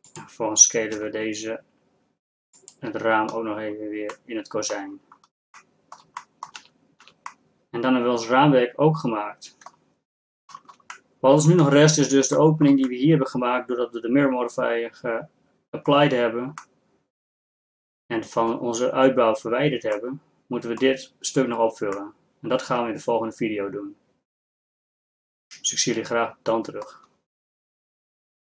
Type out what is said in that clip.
Vervolgens scalen we deze, het raam ook nog even weer in het kozijn. En dan hebben we ons raamwerk ook gemaakt. Wat ons nu nog rest is dus de opening die we hier hebben gemaakt doordat we de Mirror Modifier geapplied hebben. En van onze uitbouw verwijderd hebben, moeten we dit stuk nog opvullen. En dat gaan we in de volgende video doen. Dus ik zie jullie graag dan terug.